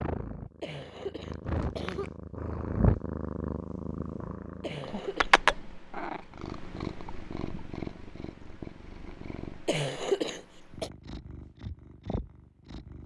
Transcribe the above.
(no speech)